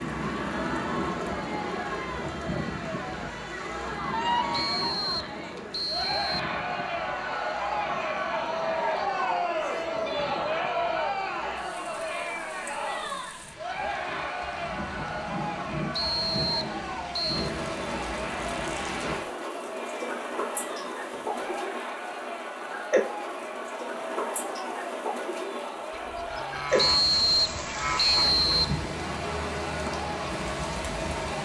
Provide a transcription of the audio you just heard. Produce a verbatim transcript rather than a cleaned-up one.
(no speech)